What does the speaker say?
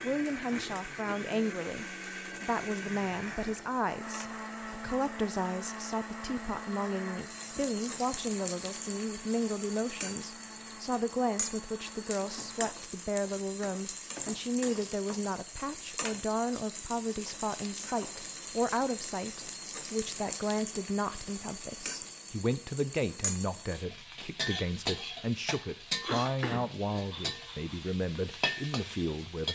William Henshaw frowned angrily. That was the man, but his eyes! The collector's eyes sought the teapot longingly. Billy, watching the little scene with mingled emotions, saw the glance with which the girl swept the bare little room, and she knew that there was not a patch or darn or poverty spot in sight or out of sight which that glance did not encompass. He went to the gate and knocked at it, kicked against it, and shook it, crying out wildly, may be remembered, in the field where the